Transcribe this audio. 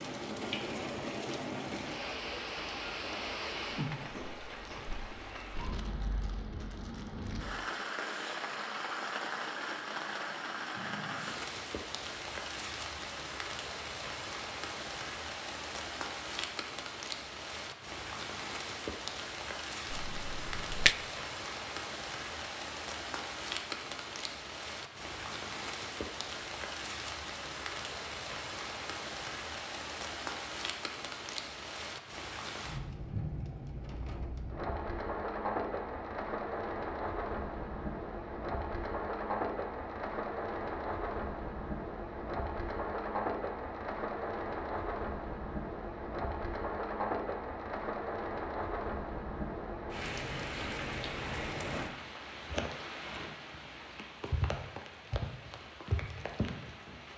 (no speech)